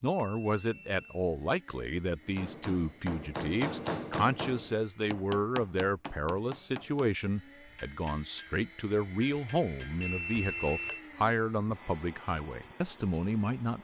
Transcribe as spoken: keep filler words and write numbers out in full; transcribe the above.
Nor was it at all likely that these two fugitives, conscious as they were of their perilous situation, had gone straight to their real home in a vehicle hired on the public highway. Testimony might not